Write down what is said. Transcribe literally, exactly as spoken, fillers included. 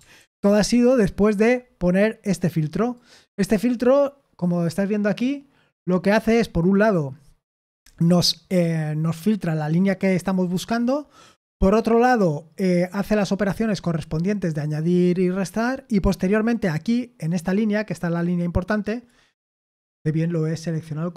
Todo ha sido después de poner este filtro. Este filtro, como estáis viendo aquí, lo que hace es, por un lado, nos, eh, nos filtra la línea que estamos buscando. Por otro lado, eh, hace las operaciones correspondientes de añadir y restar. Y posteriormente aquí, en esta línea, que está en la línea importante, que bien lo he seleccionado